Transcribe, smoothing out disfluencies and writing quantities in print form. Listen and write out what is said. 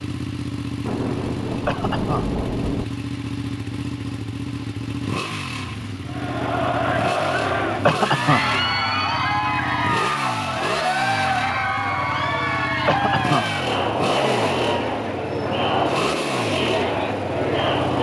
(no speech)